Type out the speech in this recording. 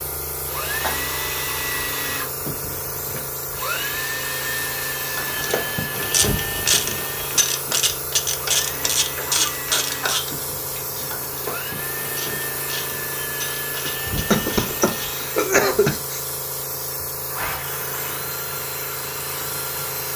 (no speech)